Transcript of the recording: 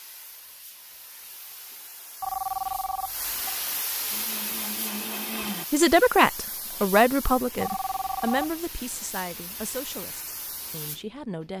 He's a Democrat, a red Republican, a member of the Peace Society, a socialist, and she had no day.